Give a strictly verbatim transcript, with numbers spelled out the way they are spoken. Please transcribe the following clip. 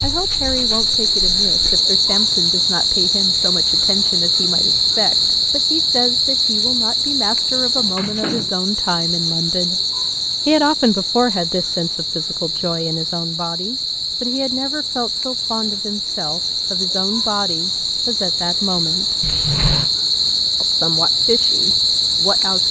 I hope Harry won't take it amiss if Sir Sampson does not pay him so much attention as he might expect, but he says that he will not be master of a moment of his own time in London. He had often before had this sense of physical joy in his own body, but he had never felt so fond of himself, of his own body, as at that moment. Somewhat fishy. What house